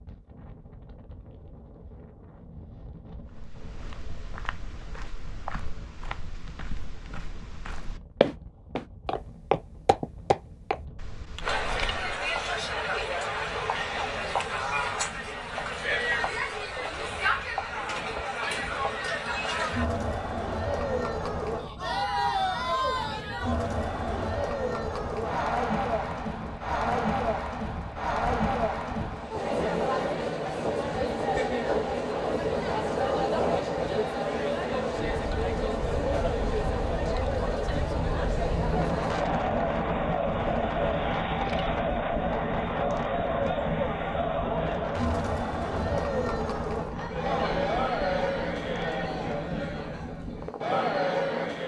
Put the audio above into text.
(no speech)